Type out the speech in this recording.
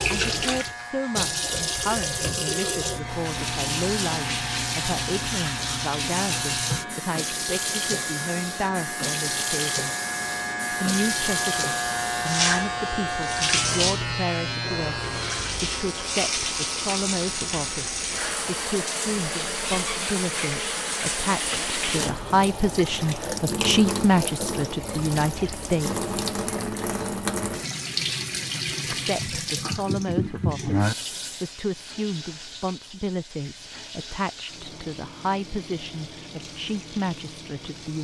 I had heard so much in current and malicious reports of her low life, of her ignorance and vulgarity, that I expected to see her embarrassed on this occasion. The new president, a man of the people from the broad prairies of the West, is to accept the solemn oath of office, is to assume the responsibility attached to the high position of Chief Magistrate of the United States. Accept the solemn oath of office was to assume the responsibilities attached to the high position of Chief Magistrate of the